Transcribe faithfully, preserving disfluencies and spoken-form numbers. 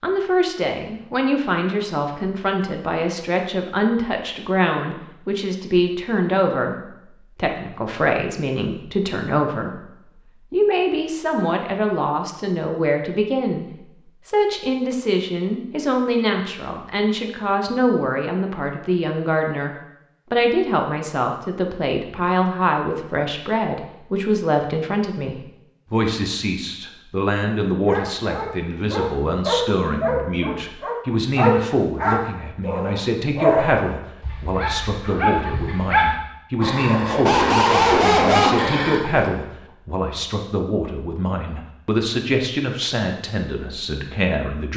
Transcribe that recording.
On the first day, when you find yourself confronted by a stretch of untouched ground which is to be turned over (technical phrase, meaning to turn over), you may be somewhat at a loss to know where to begin. Such indecision is only natural and should cause no worry on the part of the young gardener, but I did help myself to the plate piled high with fresh bread which was left in front of me. Voices ceased. The land and the water slept, invisible, unstirring, and mute. He was kneeling forward, looking at me, and I said, "Take your paddle," while I struck the water with mine. He was kneeling forward, looking at me, and I said, "Take your paddle," while I struck the water with mine. With a suggestion of sad tenderness and care in the